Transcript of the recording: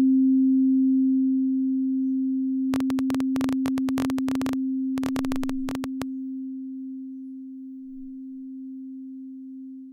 (no speech)